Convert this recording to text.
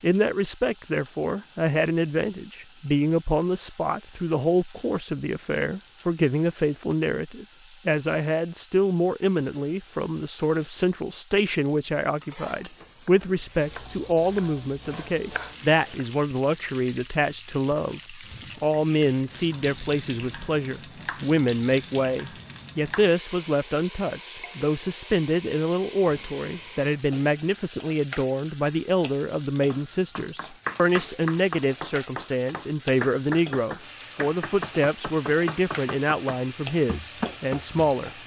In that respect, therefore, I had an advantage, being upon the spot through the whole course of the affair, for giving a faithful narrative, as I had still more eminently from the sort of central station which I occupied, with respect to all the movements of the case. That is one of the luxuries attached to love. All men cede their places with pleasure; women make way. Yet this was left untouched, though suspended in a little oratory that had been magnificently adorned by the elder of the maiden sisters, furnished a negative circumstance in favor of the negro, for the footsteps were very different in outline from his, and smaller.